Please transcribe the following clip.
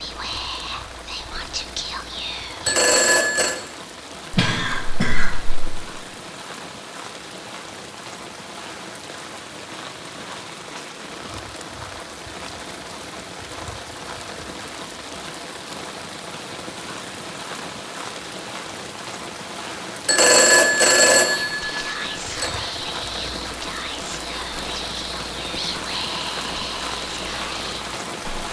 Beware, they want to kill you.